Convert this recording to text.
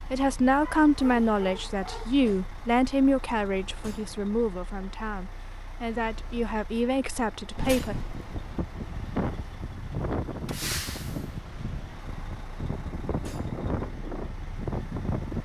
It has now come to my knowledge that you lent him your carriage for his removal from town, and that you have even accepted paper.